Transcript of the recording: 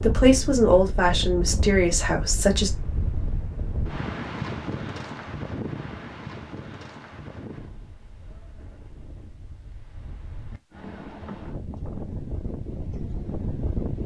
The place was an old-fashioned, mysterious house, such as